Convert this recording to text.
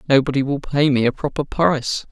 Nobody will pay me a proper price.